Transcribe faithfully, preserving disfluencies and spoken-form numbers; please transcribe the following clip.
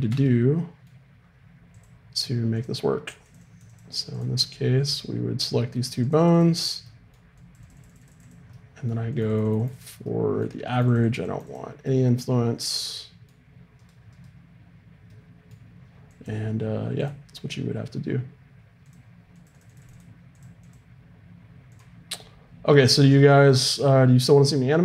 to do to make this work. So in this case, we would select these two bones. And then I go for the average. I don't want any influence. And uh, yeah, that's what you would have to do. Okay, so you guys, uh, do you still want to see me animate?